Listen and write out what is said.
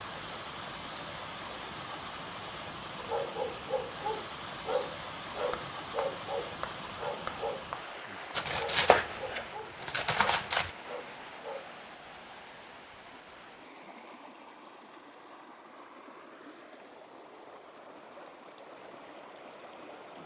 (no speech)